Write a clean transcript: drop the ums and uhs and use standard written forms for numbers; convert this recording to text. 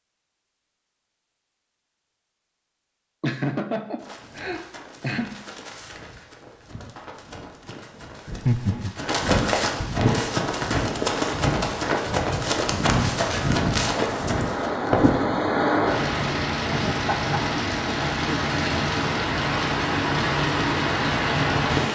(no speech)